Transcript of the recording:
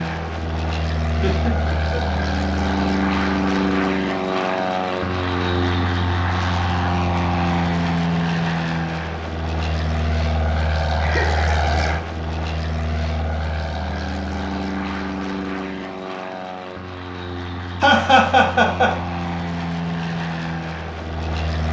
(no speech)